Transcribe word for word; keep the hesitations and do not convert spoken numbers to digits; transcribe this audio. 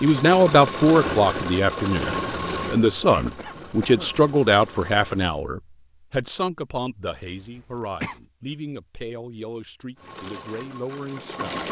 It was now about four o'clock in the afternoon, and the sun, which had struggled out for half an hour, had sunk upon the hazy horizon, leaving a pale yellow streak in the gray lowering sky.